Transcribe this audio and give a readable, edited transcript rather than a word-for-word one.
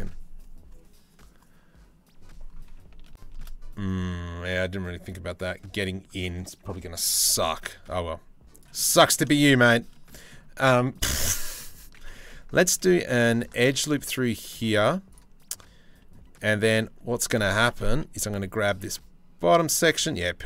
Yeah, I didn't really think about that. Getting in, it's probably gonna suck. Oh well. Sucks to be you, mate. Let's do an edge loop through here. And then what's gonna happen is I'm gonna grab this bottom section. Yeah,